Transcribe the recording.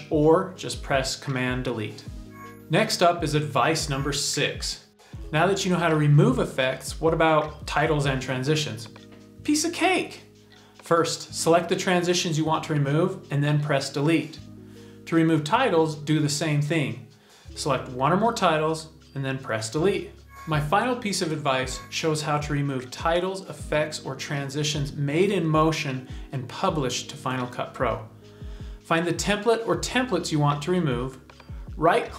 or just press Command-Delete. Next up is advice number 6. Now that you know how to remove effects, what about titles and transitions? Piece of cake! First, select the transitions you want to remove and then press Delete. To remove titles, do the same thing. Select one or more titles and then press Delete. My final piece of advice shows how to remove titles, effects, or transitions made in Motion and published to Final Cut Pro. Find the template or templates you want to remove, right-click